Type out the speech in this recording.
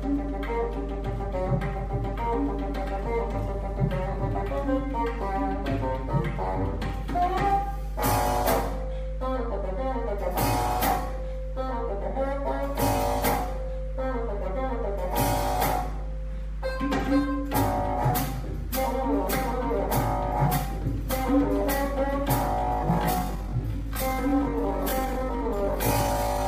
(no speech)